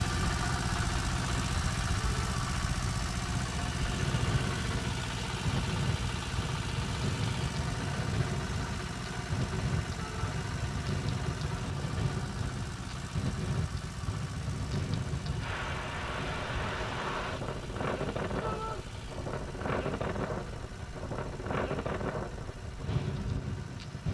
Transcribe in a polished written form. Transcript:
(no speech)